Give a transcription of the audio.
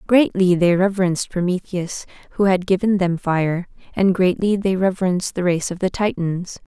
Greatly they reverenced Prometheus, who had given them fire, and greatly they reverenced the race of the Titans.